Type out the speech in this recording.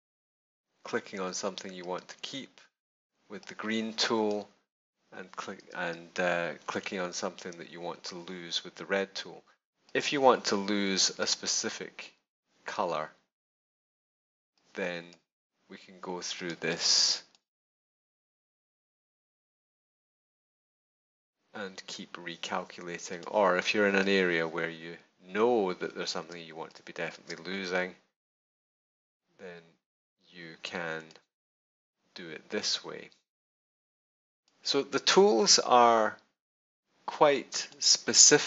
clicking on something you want to keep with the green tool, and clicking on something that you want to lose with the red tool. If you want to lose a specific color, then we can go through this and keep recalculating. Or if you're in an area where you know that there's something you want to be definitely losing, then you can do it this way. So the tools are quite specific.